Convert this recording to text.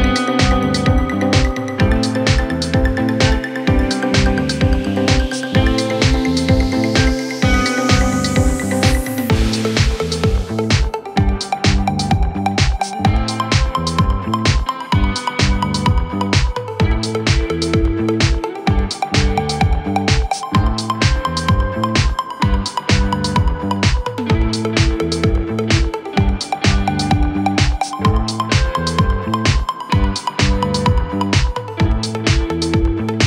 (no speech)